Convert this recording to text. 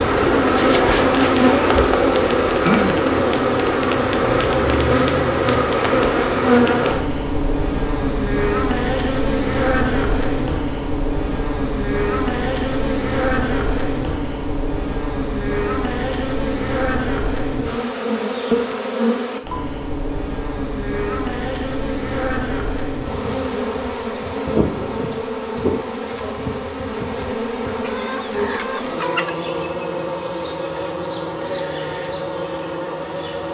(no speech)